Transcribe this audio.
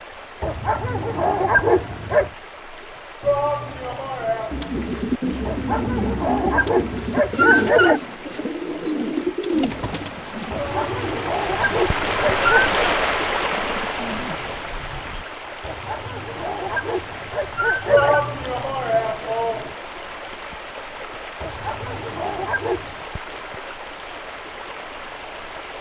(no speech)